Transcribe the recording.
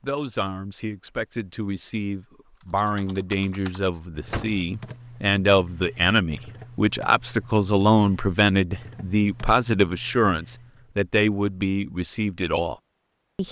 those arms he expected to receive, barring the dangers of the sea and of the enemy, which obstacles alone prevented the positive assurance that they would be received at all.